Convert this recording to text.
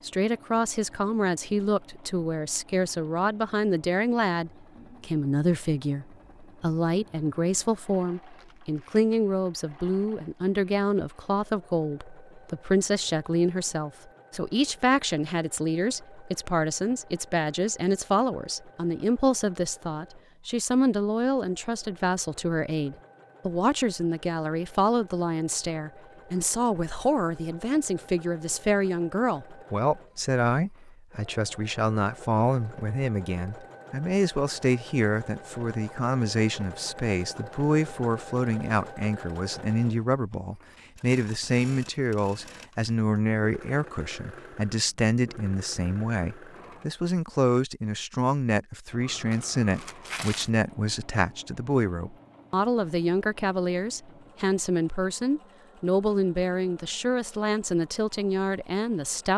Straight across his comrades he looked, to where, scarce a rod behind the daring lad, came another figure, a light and graceful form, in clinging robes of blue and undergown of cloth of gold, the Princess Jacqueline herself. So each faction had its leaders, its partisans, its badges, and its followers. On the impulse of this thought, she summoned a loyal and trusted vassal to her aid. The watchers in the gallery followed the lion's stare, and saw with horror the advancing figure of this fair young girl. "Well," said I trust we shall not fall in with him again. I may as well state here that for the economization of space, the buoy for floating out anchor was an India rubber ball, made of the same materials as an ordinary air cushion, and distended in the same way. This was enclosed in a strong net of 3-strand sinnet, which net was attached to the buoy rope. Model of the younger cavaliers, handsome in person, noble in bearing, the surest lance in the tilting yard, and the stout